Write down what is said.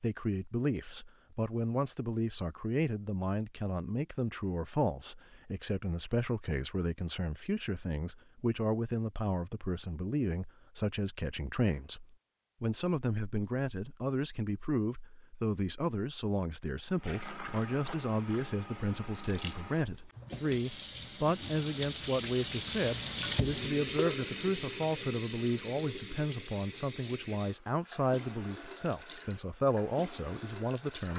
they create beliefs. But once the beliefs are created, the mind cannot make them true or false, except in the special case where they concern future things which are within the power of the person believing, such as catching trains. When some of them have been granted, others can be proved, though these others, so long as they are simple, are just as obvious as the principles taken for granted. 3. But, as against what we have just said, it is to be observed that the truth or falsehood of a belief always depends upon something which lies outside the belief itself, since Othello also is one of the terms